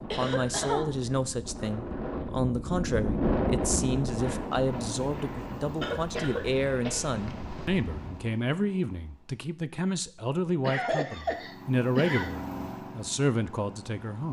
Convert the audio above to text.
Upon my soul, it is no such thing. On the contrary, it seems as if I absorbed a double quantity of air and sun. Neighbor came every evening to keep the chemist's elderly wife company, and at a regular, a servant called to take her home.